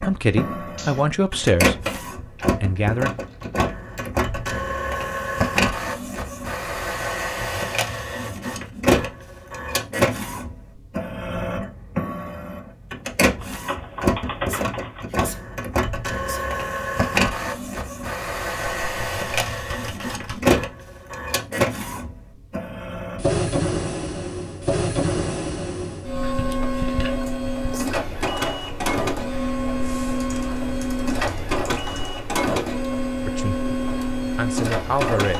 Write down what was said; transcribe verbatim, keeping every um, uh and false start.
Come, kitty, I want you upstairs. And gathering. Alvarez.